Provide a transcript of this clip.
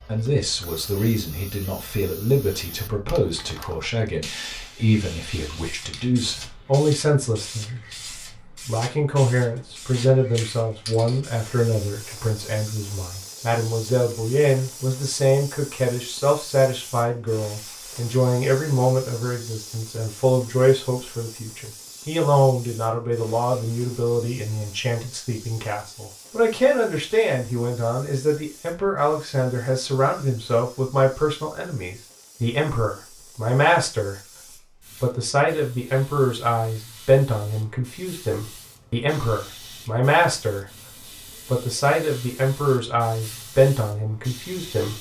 And this was the reason he did not feel at liberty to propose to Korchagin, even if he had wished to do so. Only senseless things, lacking coherence, presented themselves one after another to Prince Andrew's mind. Mademoiselle Bourienne was the same coquettish, self-satisfied girl, enjoying every moment of her existence and full of joyous hopes for the future. He alone did not obey the law of immutability in the enchanted sleeping castle. What I can't understand, he went on, is that the Emperor Alexander has surrounded himself with my personal enemies. The Emperor, my master. But the sight of the Emperor's eyes bent on him confused him. The Emperor, my master. But the sight of the Emperor's eyes bent on him confused him.